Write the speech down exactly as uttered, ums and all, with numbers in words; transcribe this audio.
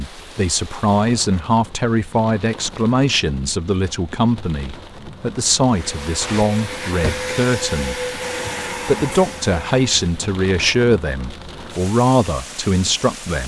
the surprise and half-terrified exclamations of the little company at the sight of this long red curtain. But the doctor hastened to reassure them, or rather to instruct them,